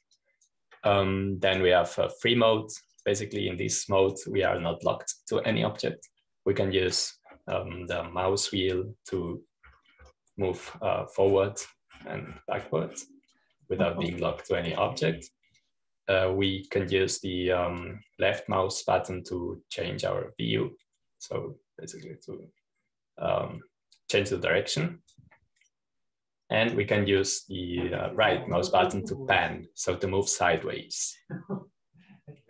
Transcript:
Then we have free mode. Basically, in this mode, we are not locked to any object. We can use the mouse wheel to move forward and backward without being locked to any object. We can use the left mouse button to change our view. So basically to change the direction. And we can use the right mouse button to pan, so to move sideways.